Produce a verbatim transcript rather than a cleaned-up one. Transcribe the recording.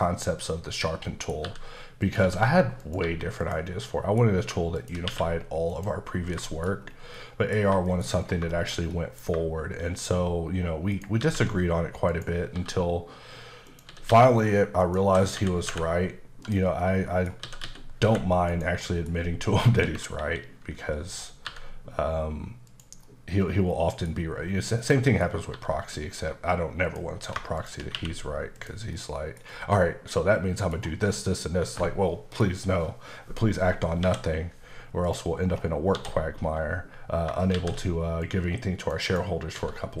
concepts of the sharpen tool, because I had way different ideas for it. I wanted a tool that unified all of our previous work, but A R wanted something that actually went forward. And so, you know, we, we disagreed on it quite a bit until finally it, I realized he was right. You know, I, I don't mind actually admitting to him that he's right, because um, he, he will often be right. You know, same thing happens with Proxy, except I don't never want to tell Proxy that he's right, because he's like, all right, so that means I'm gonna do this, this, and this. Like, well, please no, please act on nothing, or else we'll end up in a work quagmire, uh, unable to uh, give anything to our shareholders for a couple